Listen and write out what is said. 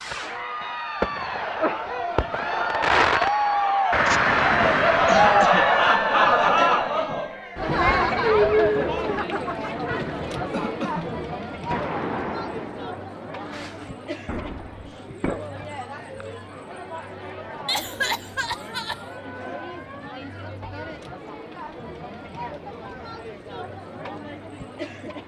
(no speech)